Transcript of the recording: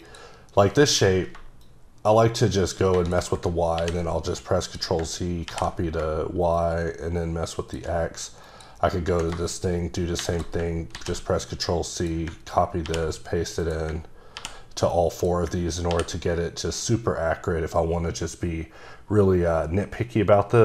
Like this shape, I like to just go and mess with the Y, and then I'll just press Control-C, copy to Y, and then mess with the X. I could go to this thing, do the same thing, just press Control-C, copy this, paste it in to all 4 of these in order to get it just super accurate if I want to just be really nitpicky about this.